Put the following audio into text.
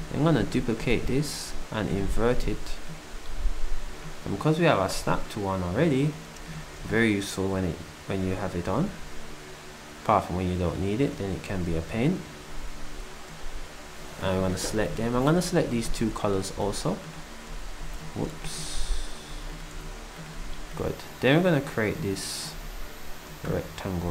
I'm going to duplicate this and invert it. And because we have a snap to one already, very useful when you have it on. Apart from when you don't need it, then it can be a pain. And I'm going to select them. I'm going to select these two colors also. Whoops. Good. Then we're going to create this rectangle